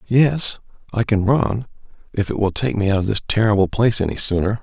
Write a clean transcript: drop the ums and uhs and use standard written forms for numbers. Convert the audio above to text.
Yes, I can run, if it will take me out of this terrible place any sooner.